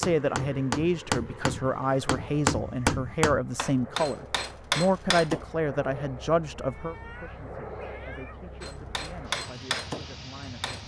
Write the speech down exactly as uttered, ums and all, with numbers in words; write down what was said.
say that I had engaged her because her eyes were hazel and her hair of the same color, nor could I declare that I had judged of her proficiency as a teacher of the piano by the exquisite line of her